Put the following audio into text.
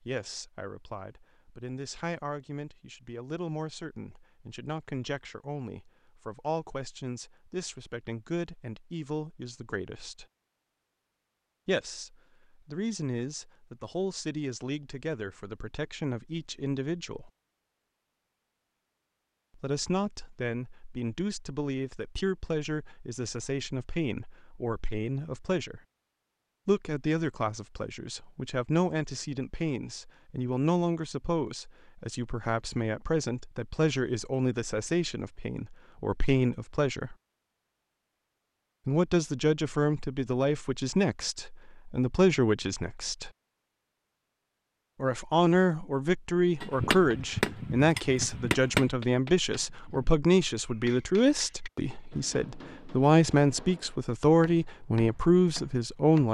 "Yes," I replied, "but in this high argument you should be a little more certain, and should not conjecture only, for of all questions this respecting good and evil is the greatest." "Yes, the reason is, that the whole city is leagued together for the protection of each individual." Let us not, then, be induced to believe that pure pleasure is the cessation of pain, or pain of pleasure. Look at the other class of pleasures, which have no antecedent pains, and you will no longer suppose, as you perhaps may at present, that pleasure is only the cessation of pain, or pain of pleasure. And what does the judge affirm to be the life which is next, and the pleasure which is next? Or if honor, or victory, or courage, in that case the judgment of the ambitious or pugnacious would be the truest? He said, "The wise man speaks with authority when he approves of his own life."